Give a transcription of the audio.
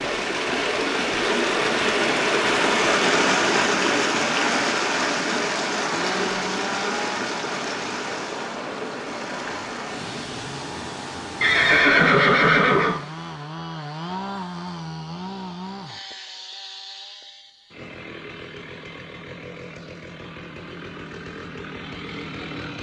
(no speech)